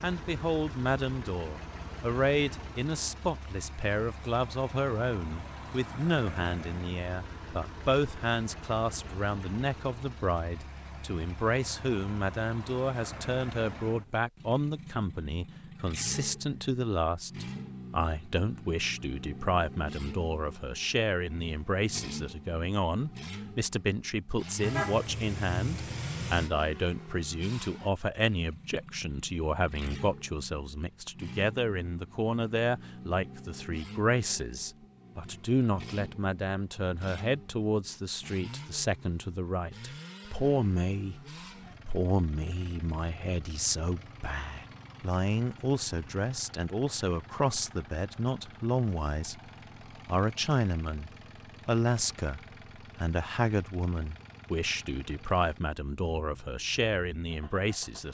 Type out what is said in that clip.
and behold Madame Dor, arrayed in a spotless pair of gloves of her own, with no hand in the air, but both hands clasped round the neck of the bride, to embrace whom Madame Dor has turned her broad back on the company, consistent to the last. I don't wish to deprive Madame Dor of her share in the embraces that are going on, Mr. Bintrey puts in, watch in hand, and I don't presume to offer any objection to your having got yourselves mixed together in the corner there, like the three Graces. But do not let Madame turn her head towards the street, the second to the right. Poor me, my head is so bad. Lying, also dressed, and also across the bed, not longwise, are a Chinaman, a Lascar, and a haggard woman. Wish to deprive Madame Dor of her share in the embraces that